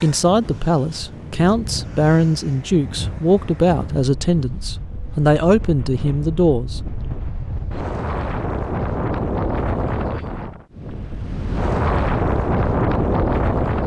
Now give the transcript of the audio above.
Inside the palace, counts, barons and dukes walked about as attendants, and they opened to him the doors.